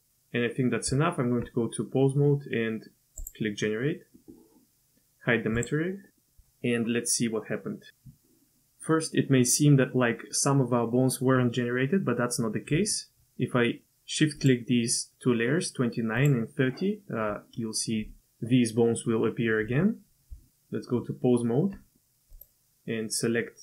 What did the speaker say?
And I think that's enough. I'm going to go to pose mode and click generate. Hide the meta rig. And let's see what happened. First, it may seem that like some of our bones weren't generated, but that's not the case. If I shift click these two layers, 29 and 30, you'll see these bones will appear again. Let's go to pose mode and select